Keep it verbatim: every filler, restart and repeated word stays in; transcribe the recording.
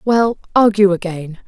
Well, argue again.